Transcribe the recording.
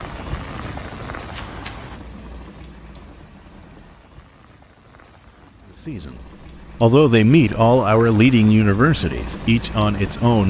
Season. Although they meet all our leading universities, each on its own